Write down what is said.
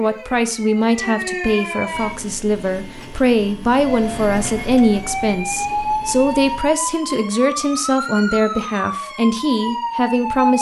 what price we might have to pay for a fox's liver. Pray, buy one for us at any expense." So they pressed him to exert himself on their behalf, and he, having promised